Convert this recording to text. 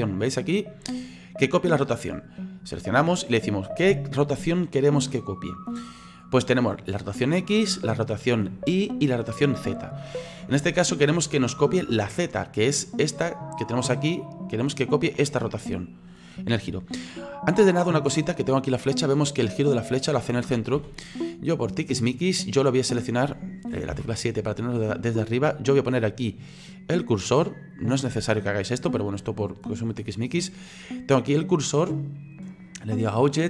¿Veis aquí? Que copie la rotación. Seleccionamos y le decimos qué rotación queremos que copie. Pues tenemos la rotación X, la rotación Y y la rotación Z. En este caso queremos que nos copie la Z, que es esta que tenemos aquí. Queremos que copie esta rotación en el giro. Antes de nada, una cosita, que tengo aquí la flecha. Vemos que el giro de la flecha lo hace en el centro. Yo por tiquismiquis, yo lo voy a seleccionar, la tecla 7 para tenerlo desde arriba. Yo voy a poner aquí el cursor. No es necesario que hagáis esto, pero bueno, esto porque soy muy tiquismiquis. Tengo aquí el cursor, le digo a Object